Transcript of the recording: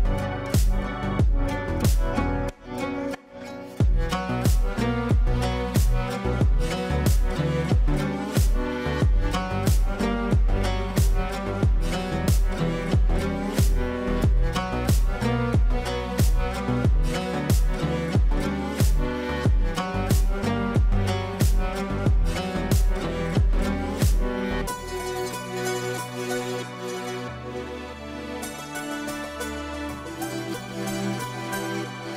(no speech)